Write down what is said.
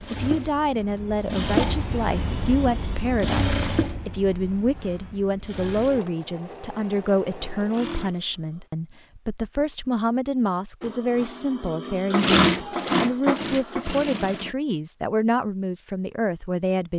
If you died and had led a righteous life, you went to paradise. If you had been wicked, you went to the lower regions to undergo eternal punishment. But the first Mohammedan mosque was a very simple affair indeed, and the roof was supported by trees that were not removed from the earth where they had been